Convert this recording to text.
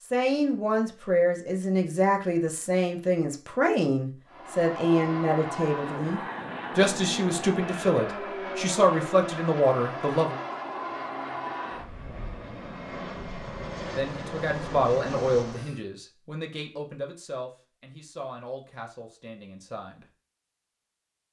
Saying one's prayers isn't exactly the same thing as praying, said Anne meditatively. Just as she was stooping to fill it, she saw reflected in the water the lover. Then he took out his bottle and oiled the hinges, when the gate opened of itself, and he saw an old castle standing inside.